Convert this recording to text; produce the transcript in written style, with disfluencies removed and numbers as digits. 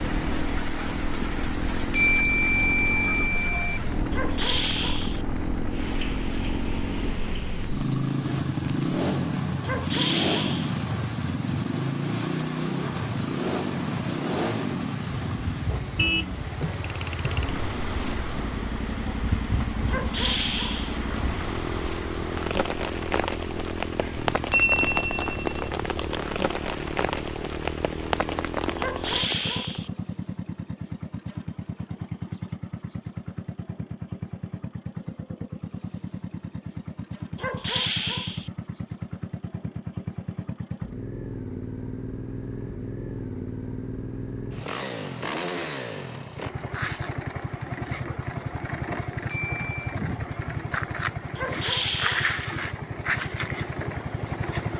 (no speech)